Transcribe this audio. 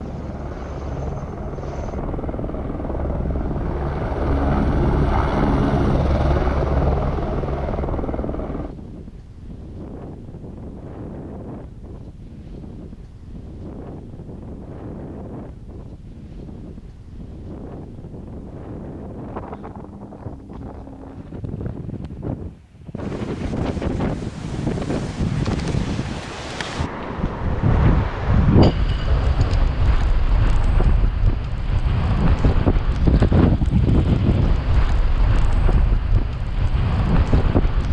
(no speech)